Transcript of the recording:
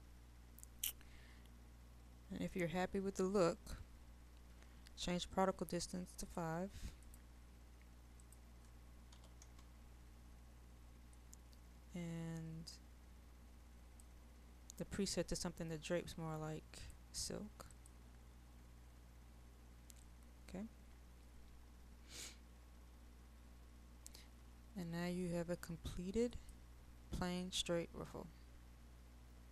And if you're happy with the look, change particle distance to 5. And the preset to something that drapes more like silk. Okay. And now you have a completed plain straight ruffle.